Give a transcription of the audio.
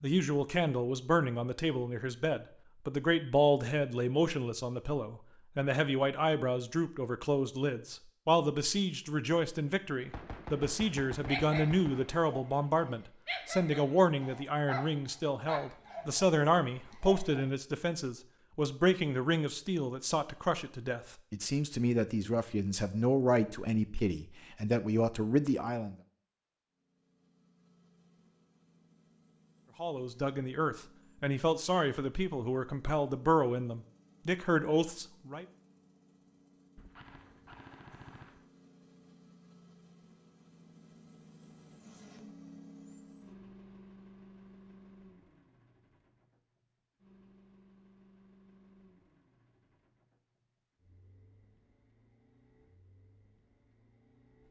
The usual candle was burning on the table near his bed, but the great bald head lay motionless on the pillow, and the heavy white eyebrows drooped over closed lids. While the besieged rejoiced in victory, the besiegers had begun anew the terrible bombardment, sending a warning that the iron ring still held. The Southern army, posted in its defenses, was breaking the ring of steel that sought to crush it to death. It seems to me that these ruffians have no right to any pity, and that we ought to rid the island. Hollows dug in the earth, and he felt sorry for the people who were compelled to burrow in them. Dick heard oaths right.